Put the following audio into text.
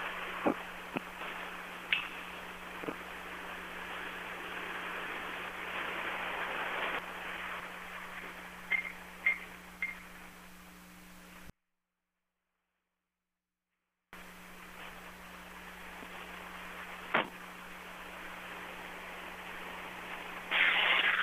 (no speech)